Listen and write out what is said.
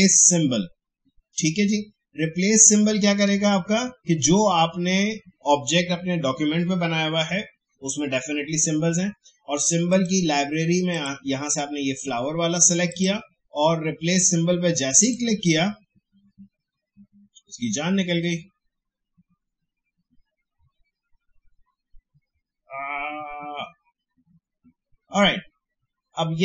Symbol, ठीक है जी। Replace symbol क्या करेगा आपका कि जो आपने ऑब्जेक्ट अपने डॉक्यूमेंट में बनाया हुआ है उसमें डेफिनेटली सिंबल्स हैं, और सिंबल की लाइब्रेरी में यहां से आपने ये फ्लावर वाला सेलेक्ट किया और रिप्लेस सिंबल पे जैसे ही क्लिक किया उसकी जान निकल गई। ऑलराइट, अब